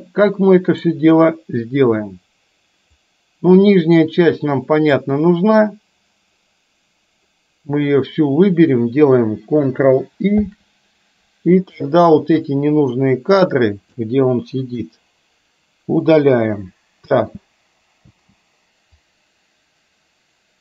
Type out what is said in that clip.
как мы это все дело сделаем? Ну, нижняя часть нам, понятно, нужна. Мы ее всю выберем, делаем Ctrl-I. И тогда вот эти ненужные кадры, где он сидит, удаляем. Так.